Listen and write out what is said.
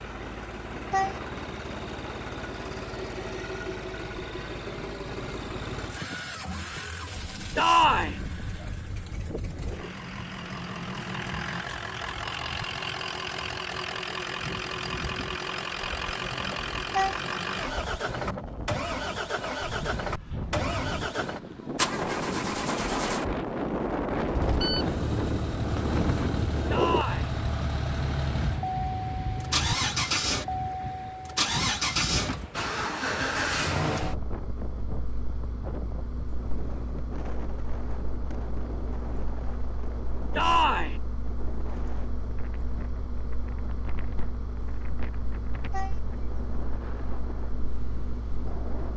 Bye. Die!